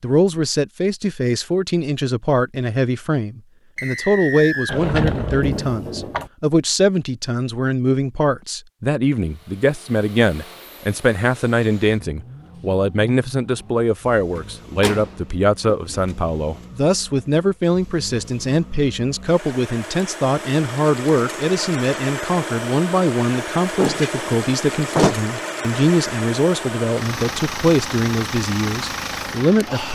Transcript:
The rolls were set face-to-face 14 inches apart in a heavy frame, and the total weight was 130 tons, of which 70 tons were in moving parts. That evening, the guests met again and spent half the night in dancing, while a magnificent display of fireworks lighted up the Piazza of San Paolo. Thus, with never-failing persistence and patience coupled with intense thought and hard work, Edison met and conquered one by one the complex difficulties that confronted him, ingenious and resourceful development that took place during those busy years. The limit of